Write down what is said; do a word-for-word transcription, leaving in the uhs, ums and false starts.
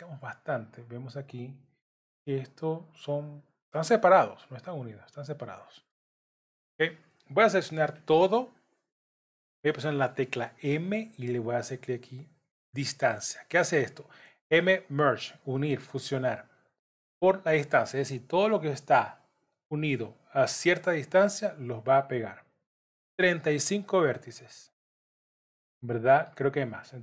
necesitamos bastante. Vemos aquí que estos son, están separados, no están unidos, están separados. Okay. Voy a seleccionar todo. Voy a presionar la tecla M y le voy a hacer clic aquí, distancia. ¿Qué hace esto? M, merge, unir, fusionar por la distancia. Es decir, todo lo que está unido a cierta distancia los va a pegar. treinta y cinco vértices. ¿Verdad? Creo que hay más.